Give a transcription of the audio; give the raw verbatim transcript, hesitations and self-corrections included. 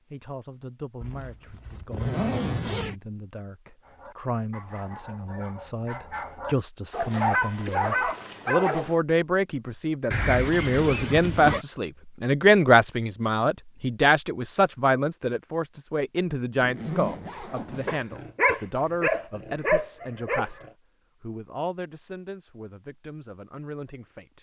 He thought of the double march which was going on in his mind in the dark. Crime advancing on one side, justice coming up on the other. A little before daybreak he perceived that Skrymir was again fast asleep, and again grasping his mallet, he dashed it with such violence that it forced its way into the giant's skull, up to the handle, the daughter of Oedipus and Jocasta, who with all their descendants were the victims of an unrelenting fate.